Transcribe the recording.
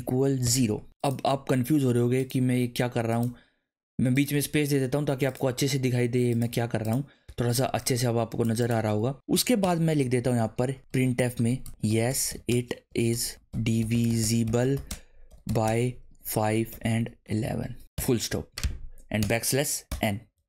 Equal 0। अब आप confuse हो रहे होगे कि मैं ये क्या कर रहा हूँ। मैं बीच में स्पेस दे देता हूँ ताकि आपको अच्छे से दिखाई दे मैं क्या कर रहा हूँ, थोड़ा सा अच्छे से अब आपको नज़र आ रहा होगा। उसके बाद मैं लिख देता हूँ यहाँ पर printf में yes it is divisible by 5 and 11 full stop and backslash n।